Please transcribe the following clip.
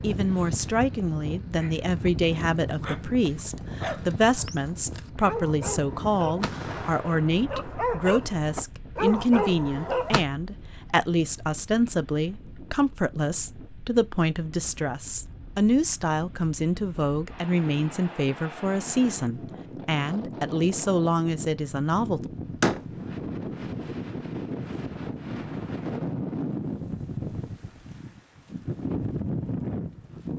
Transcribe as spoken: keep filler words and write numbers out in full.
Even more strikingly than the everyday habit of the priest, the vestments, properly so called, are ornate, grotesque, inconvenient, and, at least ostensibly, comfortless to the point of distress. A new style comes into vogue and remains in favor for a season, and, at least so long as it is a novelty,